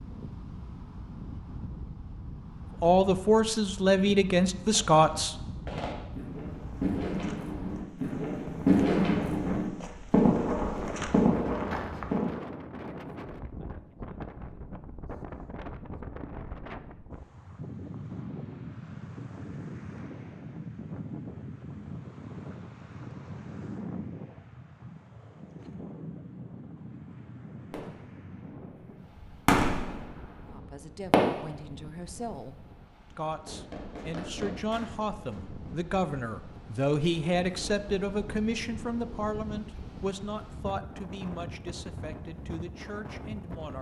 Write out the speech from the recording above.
All the forces levied against the Scots. As a devil went into her soul. Scots, and Sir John Hotham, the governor, though he had accepted of a commission from the Parliament, was not thought to be much disaffected to the church and monarchy.